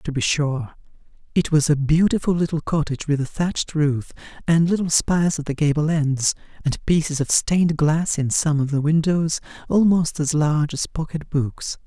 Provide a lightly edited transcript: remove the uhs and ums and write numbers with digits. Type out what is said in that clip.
to be sure. It was a beautiful little cottage with a thatched roof, and little spires at the gable ends, and pieces of stained glass in some of the windows, almost as large as pocket books.